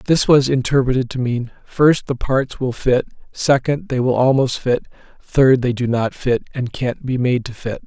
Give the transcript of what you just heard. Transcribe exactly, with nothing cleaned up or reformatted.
This was interpreted to mean, first, the parts will fit, second, they will almost fit, third, they do not fit and can't be made to fit.